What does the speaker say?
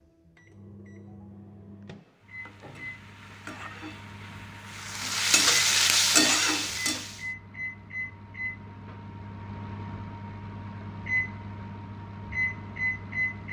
(no speech)